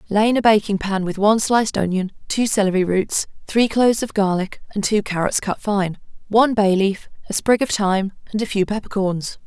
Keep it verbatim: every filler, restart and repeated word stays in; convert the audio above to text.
Lay in a baking pan with one sliced onion, two celery roots, three cloves of garlic and two carrots cut fine, one bay leaf, a sprig of thyme and a few peppercorns.